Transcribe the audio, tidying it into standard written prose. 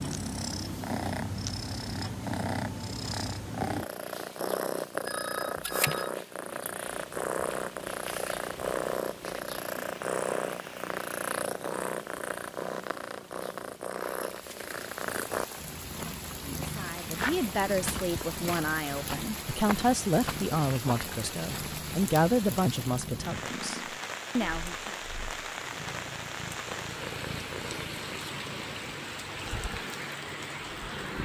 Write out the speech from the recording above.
He had better sleep with one eye open. The Countess left the Isle of Monte Cristo and gathered a bunch of muscatellums. Now